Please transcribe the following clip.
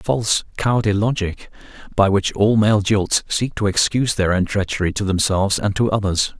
false, cowardly logic, by which all male jilts seek to excuse their own treachery to themselves and to others.